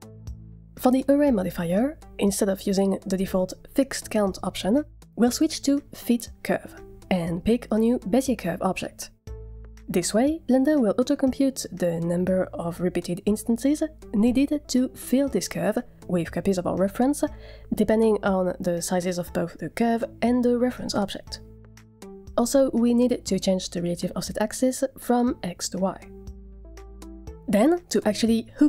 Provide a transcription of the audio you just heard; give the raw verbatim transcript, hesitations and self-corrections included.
For the array modifier, instead of using the default fixed count option, we'll switch to fit curve and pick our new Bezier curve object. This way, Blender will autocompute the number of repeated instances needed to fill this curve with copies of our reference, depending on the sizes of both the curve and the reference object. Also, we need to change the relative offset axis from X to Y. Then, to actually hook